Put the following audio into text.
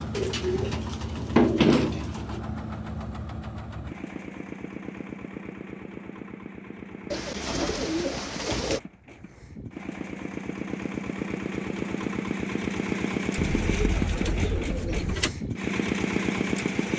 (no speech)